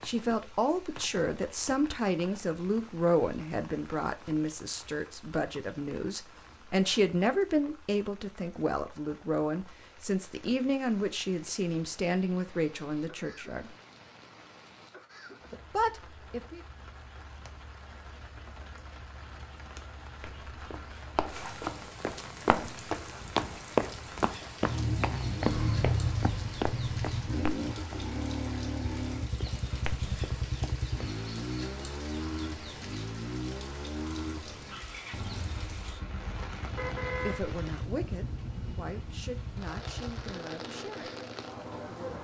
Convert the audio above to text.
She felt all but sure that some tidings of Luke Rowan had been brought in Mrs. Sturt's budget of news, and she had never been able to think well of Luke Rowan since the evening on which she had seen him standing with Rachel in the churchyard. But if we If it were not wicked, why should not she be allowed to share it?